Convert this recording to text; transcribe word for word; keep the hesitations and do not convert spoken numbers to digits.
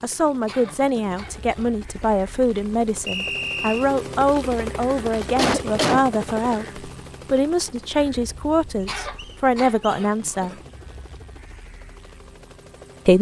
I sold my goods anyhow to get money to buy her food and medicine. I wrote over and over again to her father for help, but he must have changed his quarters, for I never got an answer.